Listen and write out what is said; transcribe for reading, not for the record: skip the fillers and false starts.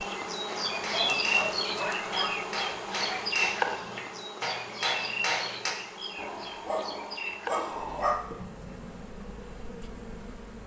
(no speech)